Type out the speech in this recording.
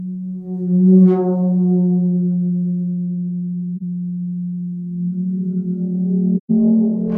(no speech)